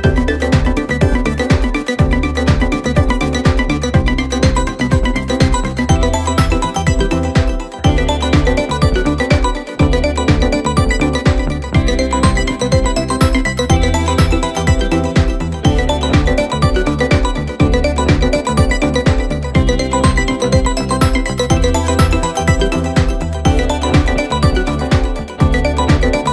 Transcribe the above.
(no speech)